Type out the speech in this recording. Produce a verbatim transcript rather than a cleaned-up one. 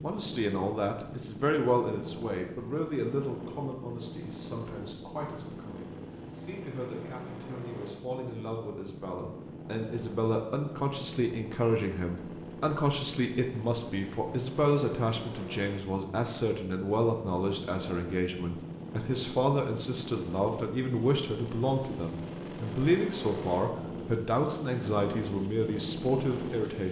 Honesty and all that is very well in its way, but really a little common honesty is sometimes quite as becoming. It seemed to her that Captain Tony was falling in love with Isabella, and Isabella unconsciously encouraging him. Unconsciously it must be, for Isabella's attachment to James was as certain and well acknowledged as her engagement, and his father and sister loved and even wished her to belong to them. And believing so far, her doubts and anxieties were merely sportive irritation.